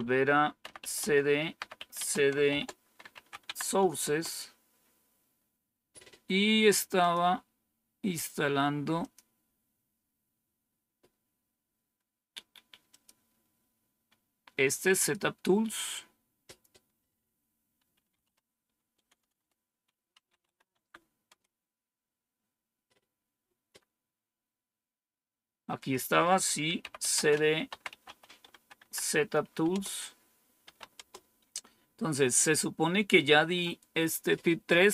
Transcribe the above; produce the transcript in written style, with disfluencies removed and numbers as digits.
volver a cd sources y estaba instalando este setup tools. Aquí estaba, sí, cd setup tools. Entonces se supone que ya di este pip3